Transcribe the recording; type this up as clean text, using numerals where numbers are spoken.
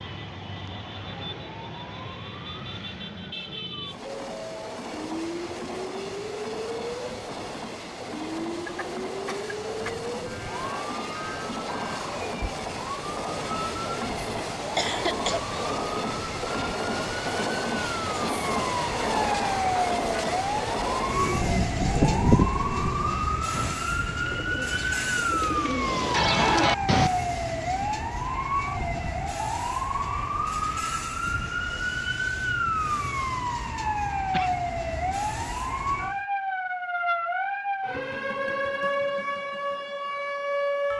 (no speech)